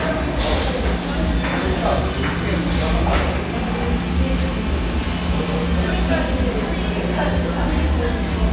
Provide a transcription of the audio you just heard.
(no speech)